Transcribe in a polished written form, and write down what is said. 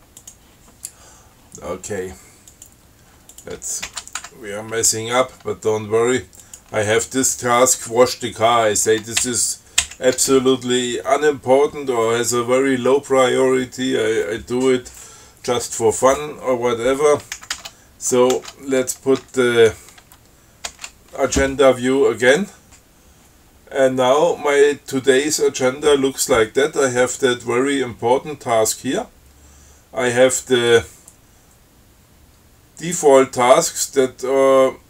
Okay, we are messing up, but don't worry. I have this task, wash the car. I say this is absolutely unimportant or has a very low priority. I do it just for fun or whatever. So let's put the agenda view again. And now my today's agenda looks like that. I have that very important task here. I have the default tasks that are